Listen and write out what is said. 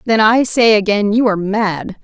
Then I say again, you are mad.